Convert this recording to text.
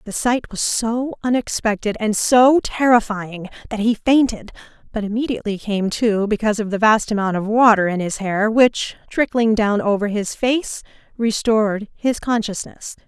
The sight was so unexpected and so terrifying that he fainted, but immediately came to because of the vast amount of water in his hair, which, trickling down over his face, restored his consciousness.